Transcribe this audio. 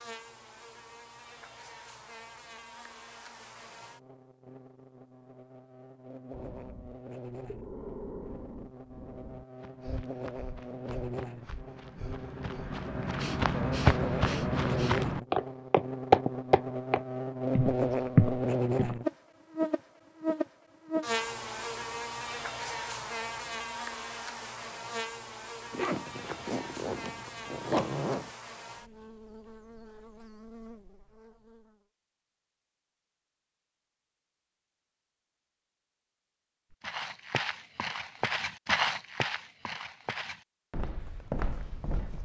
(no speech)